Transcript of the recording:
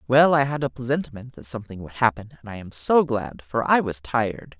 Well, I had a presentiment that something would happen, and I am so glad, for I was tired.